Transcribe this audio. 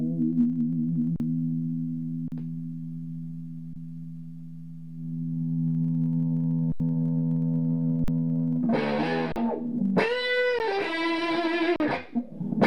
(no speech)